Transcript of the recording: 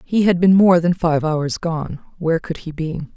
He had been more than 5 hours gone. Where could he be?